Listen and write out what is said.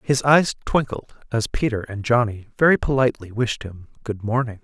His eyes twinkled as Peter and Johnny very politely wished him good morning.